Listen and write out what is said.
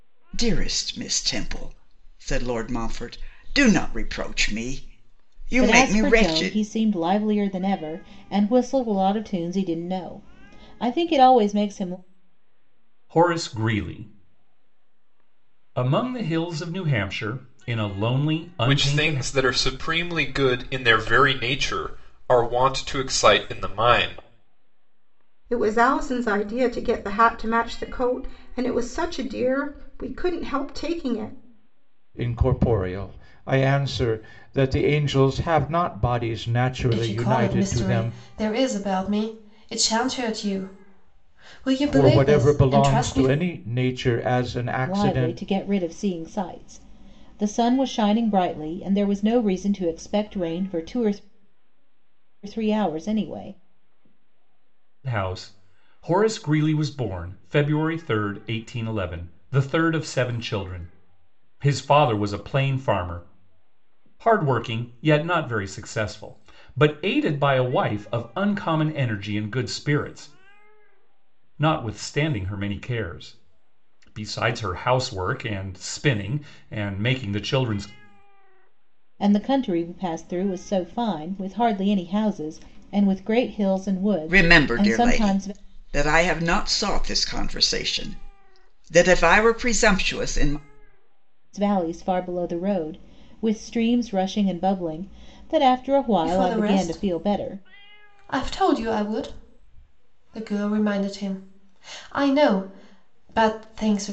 'Dearest Miss Temple,' said Lord Montfort, 'do not reproach me. You make me wretched.' Joan, he seemed livelier than ever, and whistled a lot of tunes he didn't know. I think it always makes him. Horace Greeley. Among the hills of New Hampshire, in a lonely, which things that are supremely good in their very nature are wont to excite in the mind. It was Allison's idea to get the hat to match the coat, and it was such a dear, we couldn't help taking it. Incorporeal. I answer that the angels have not bodies naturally united to them. There is about me. It shan't hurt you. Will you believe this? For whatever belongs to any nature as an accident. To get rid of seeing sights. The sun was shining brightly, and there was no reason to expect rain for 2 or 3 hours anyway. House. Horace Greeley was born February 3rd, 1811, the third of 7 children. His father was a plain farmer, hard-working, yet not very successful, but aided by a wife of uncommon energy and good spirits, notwithstanding her many cares. Besides her housework and spinning and making the children's. And the country we passed through was so fine, with hardly any houses, and with great hills and woods. Remember, dear lady, that I have not sought this conversation, that if I were presumptuous in valleys far below the road, with streams rushing and bubbling, that after a while I began to feel better. I've told you I would. The girl reminded him. I know, but things